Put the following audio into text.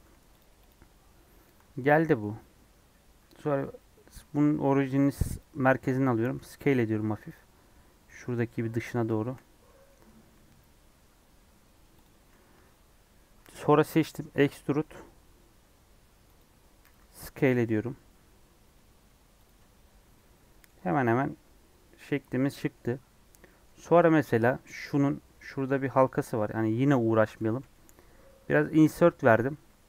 Geldi bu. Sonra bunun orijinini merkezini alıyorum. Scale ediyorum hafif. Şuradaki bir dışına doğru. Sonra seçtim. Extrude. Scale ediyorum. Hemen hemen şeklimiz çıktı. Sonra mesela şunun şurada bir halkası var. Yani yine uğraşmayalım. Biraz insert verdim.